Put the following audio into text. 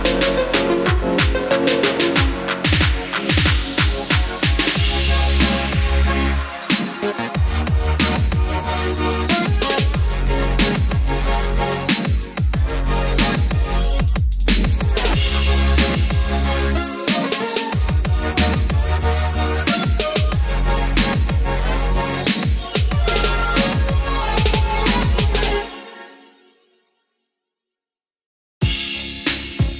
(no speech)